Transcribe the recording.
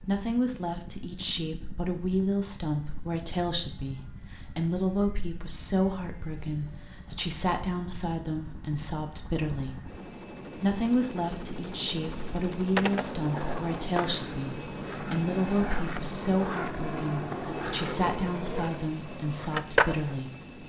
Nothing was left to each sheep but a wee little stump where a tail should be, and Little Bo Peep was so heartbroken that she sat down beside them and sobbed bitterly. Nothing was left to each sheep but a wee little stump where a tail should be, and Little Bo Peep was so heartbroken that she sat down beside them and sobbed bitterly.